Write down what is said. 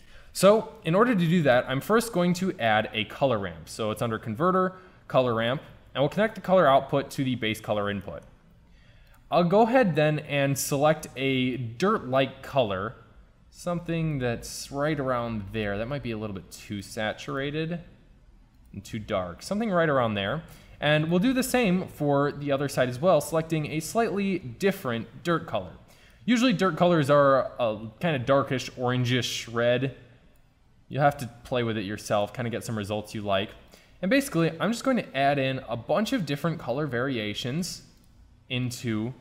So in order to do that, I'm first going to add a color ramp. So it's under Converter, Color Ramp, and we'll connect the color output to the base color input. I'll go ahead then and select a dirt-like color, something that's right around there. That might be a little bit too saturated and too dark. Something right around there. And we'll do the same for the other side as well, selecting a slightly different dirt color. Usually dirt colors are a kind of darkish, orangish red. You'll have to play with it yourself, kind of get some results you like. And basically, I'm just going to add in a bunch of different color variations into